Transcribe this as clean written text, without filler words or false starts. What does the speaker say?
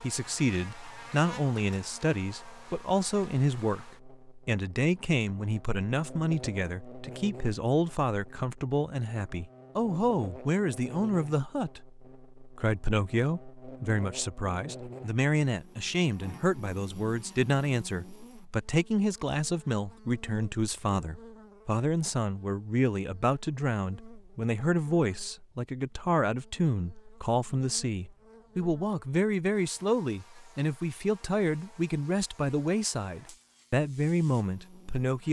He succeeded not only in his studies, but also in his work. And a day came when he put enough money together to keep his old father comfortable and happy. "Oh ho, where is the owner of the hut?" cried Pinocchio, very much surprised. The marionette, ashamed and hurt by those words, did not answer, but taking his glass of milk, returned to his father. Father and son were really about to drown when they heard a voice, like a guitar out of tune, call from the sea. "We will walk very, very slowly, and if we feel tired, we can rest by the wayside." That very moment, Pinocchio